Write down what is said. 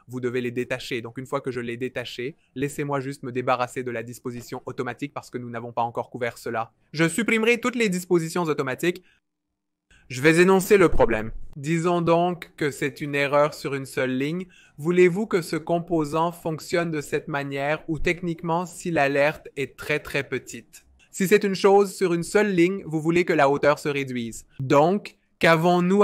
vous devez les détacher. Donc une fois que je l'ai détaché, laissez-moi juste me débarrasser de la disposition automatique parce que nous n'avons pas encore couvert cela. Je supprimerai toutes les dispositions automatiques. Je vais énoncer le problème. Disons donc que c'est une erreur sur une seule ligne. Voulez-vous que ce composant fonctionne de cette manière ou techniquement si l'alerte est très petite? Si c'est une chose sur une seule ligne, vous voulez que la hauteur se réduise. Donc, qu'avons-nous